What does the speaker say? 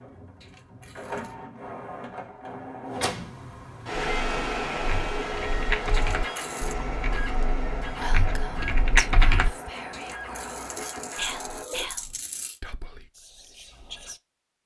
(no speech)